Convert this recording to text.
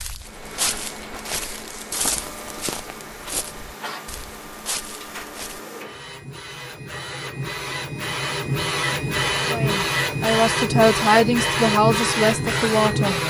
I was to tell tidings to the houses west of the water.